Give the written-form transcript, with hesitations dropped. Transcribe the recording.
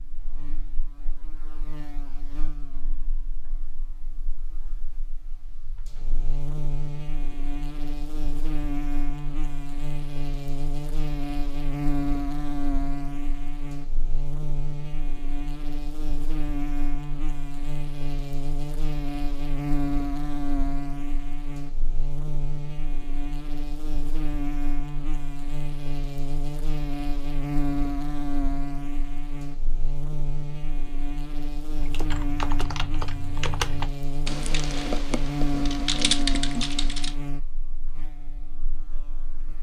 (no speech)